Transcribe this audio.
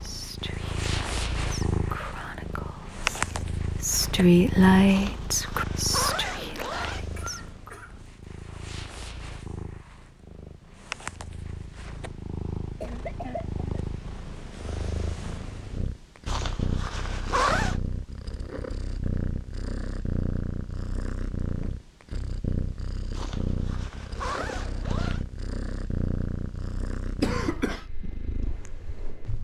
Streetlights.